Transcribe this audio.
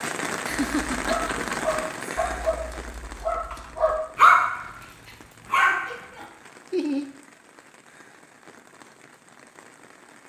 (no speech)